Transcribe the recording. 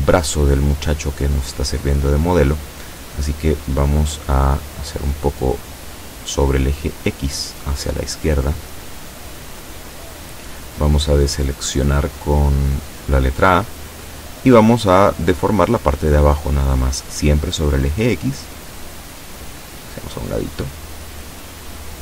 brazo del muchacho que nos está sirviendo de modelo, así que vamos a hacer un poco sobre el eje X hacia la izquierda. Vamos a deseleccionar con la letra A y vamos a deformar la parte de abajo nada más, siempre sobre el eje X. Hacemos a un ladito